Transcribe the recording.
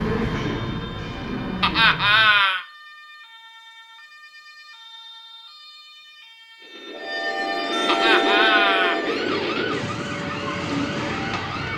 (no speech)